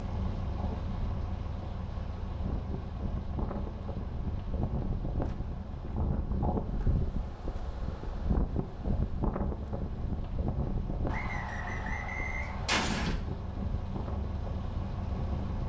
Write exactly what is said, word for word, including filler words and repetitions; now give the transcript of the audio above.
(no speech)